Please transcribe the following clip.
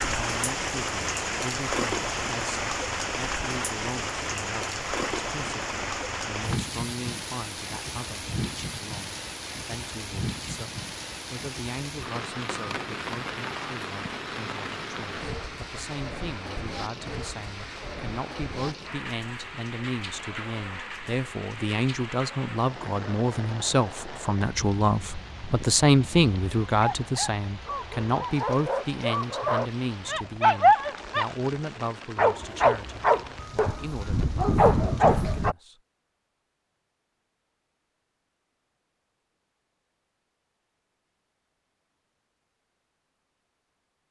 Most people, everything actually belongs to another. Explicitly, and more strongly inclined to that other to which it belongs, than towards itself. Whether the angel loves himself with both natural love and love of choice. But the same thing, with regard to the same, cannot be both the end and a means to the end. Therefore, the angel does not love God more than himself from natural love. But the same thing, with regard to the same, cannot be both the end and a means to the end. Now, ordinate love belongs to charity, while inordinate love belongs to wickedness.